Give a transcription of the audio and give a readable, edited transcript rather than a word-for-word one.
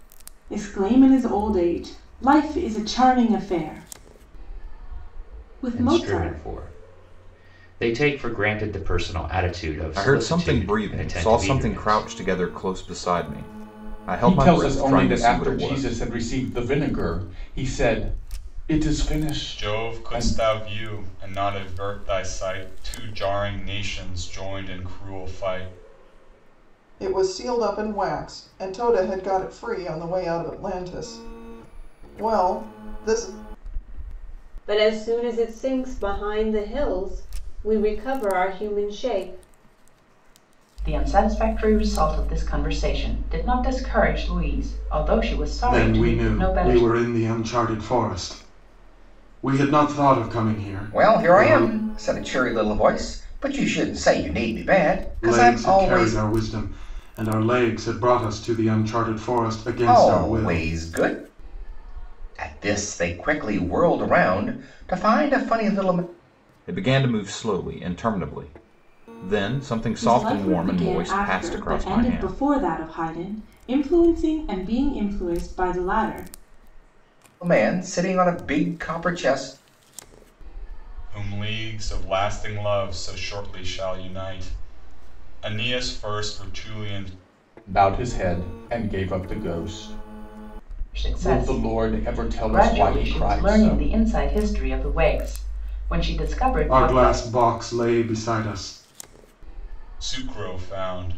exclaim in his old age, life is a charming affair. With Mozart, they take for granted the personal attitude of I heard something breathing, saw something crouched together close beside me. I held my breath, trying to see what it was. He tells us only that after Jesus had received the vinegar, he said, "It is finished." Jove, couldst thou view, and not avert thy sight, two jarring nations joined in cruel fight. It was sealed up in wax, and Toda had got it free on the way out of Atlantis. Well, this... But as soon as it sinks behind the hills, we recover our human shape. The unsatisfactory result of this conversation did not discourage Louise, although she was sorry then we knew no better. We were in the uncharted forest. We had not thought of coming here. Well, here I am, said a cheery little voice. But you shouldn't say you need me bad, because I'm always... carried our wisdom, and our legs had brought us to the uncharted forest against our will. Always good. At this, they quickly whirled around to find a funny little... It began to move slowly, interminably. Then, something soft and warm and moist passed across my hand. Before that of Haydn, influencing and being influenced by the latter. A man sitting on a big copper chest, whom leagues of lasting love so shortly shall unite. Aeneas first Rutulian bowed his head and gave up the ghost. Will the Lord ever tell us why he cried so? Learning the inside history of the Whigs, when she discovered our glass box lay beside us. Sucro found.